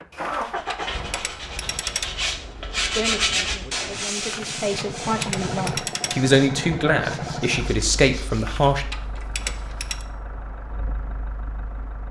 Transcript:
He was only too glad if she could escape from the harsh